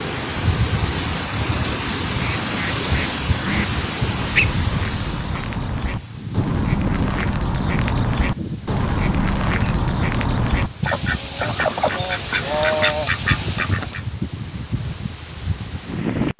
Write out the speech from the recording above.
(no speech)